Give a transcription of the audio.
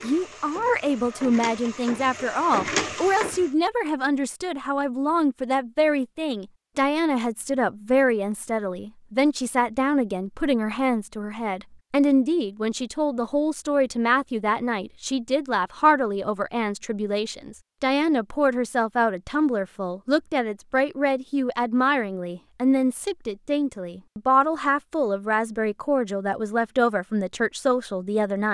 You are able to imagine things after all, or else you'd never have understood how I've longed for that very thing. Diana had stood up very unsteadily. Then she sat down again, putting her hands to her head. And indeed, when she told the whole story to Matthew that night, she did laugh heartily over Anne's tribulations. Diana poured herself out a tumblerful, looked at its bright red hue admiringly, and then sipped it daintily. A bottle half full of raspberry cordial that was left over from the church social the other night.